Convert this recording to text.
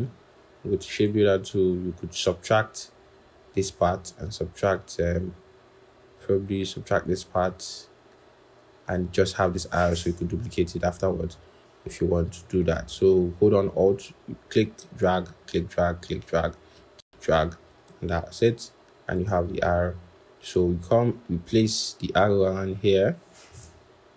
with Shape Builder tool, you could subtract this part and probably subtract this part and just have this arrow, so you could duplicate it afterwards if you want to do that. So hold on Alt, click drag, click drag, click drag, drag, and that's it, and you have the arrow. So we place the arrow around here